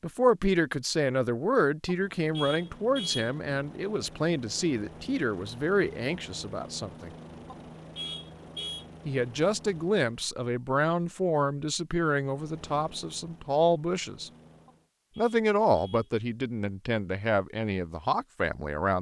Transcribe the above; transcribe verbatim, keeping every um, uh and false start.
Before Peter could say another word, Teeter came running towards him, and it was plain to see that Teeter was very anxious about something. He had just a glimpse of a brown form disappearing over the tops of some tall bushes. Nothing at all, but that he didn't intend to have any of the hawk family around